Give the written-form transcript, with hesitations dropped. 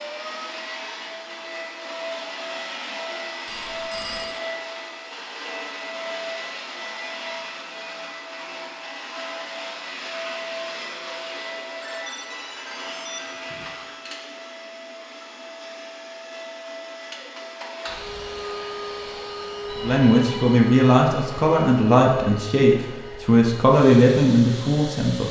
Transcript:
Language will be realized as color and light and shape through his scholarly living in the full sense of